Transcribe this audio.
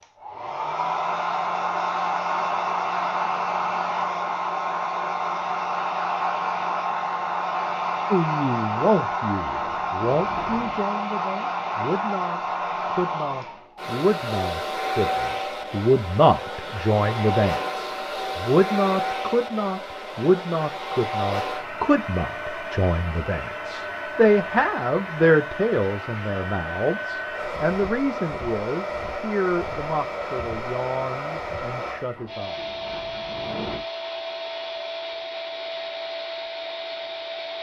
Won't you join the bank? Would not, could not, would not, could not. Would not join the dance. Would not, could not, would not, could not join the dance. They have their tails in their mouths, and the reason is, here the mock turtle yawned and shut his eyes.